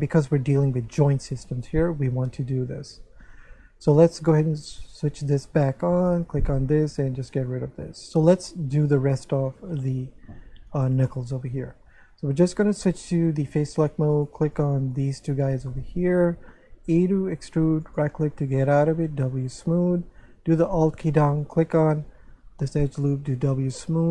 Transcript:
because we're dealing with joint systems here, we want to do this. So let's go ahead and switch this back on, click on this, and just get rid of this. So let's do the rest of the knuckles over here. So we're just going to switch to the face select mode, click on these two guys over here, E to extrude, right click to get out of it, W smooth, do the Alt key down, click on this edge loop, do W smooth.